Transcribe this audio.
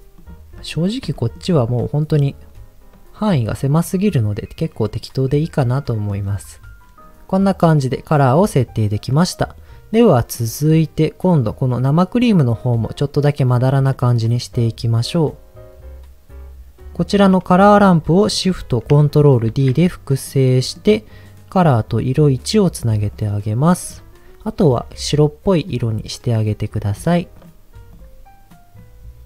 正直こっちはもう本当に範囲が狭すぎるので結構適当でいいかなと思います。こんな感じでカラーを設定できました。では続いて今度この生クリームの方もちょっとだけまだらな感じにしていきましょう。こちらのカラーランプをシフトコントロール D で複製してカラーと色1をつなげてあげます。あとは白っぽい色にしてあげてください。